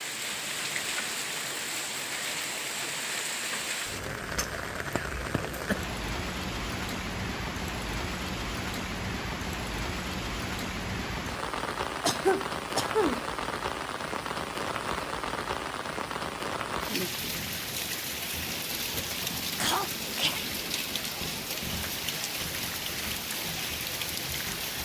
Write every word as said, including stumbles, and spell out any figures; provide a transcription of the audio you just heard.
(no speech)